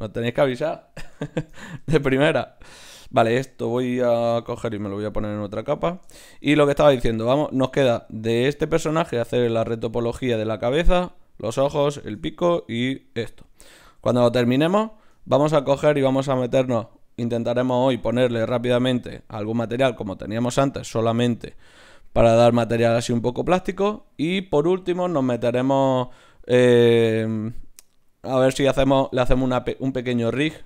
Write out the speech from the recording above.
Me tenéis que avisar de primera. Vale, esto voy a coger y me lo voy a poner en otra capa. Y lo que estaba diciendo, vamos, nos queda de este personaje hacer la retopología de la cabeza, los ojos, el pico y esto. Cuando lo terminemos, vamos a coger y vamos a meternos. Intentaremos hoy ponerle rápidamente algún material como teníamos antes, solamente para dar material así un poco plástico. Y por último nos meteremos a ver si le hacemos un pequeño rig